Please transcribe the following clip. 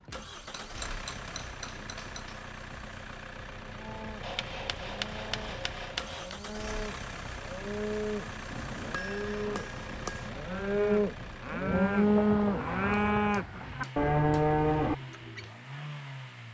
(no speech)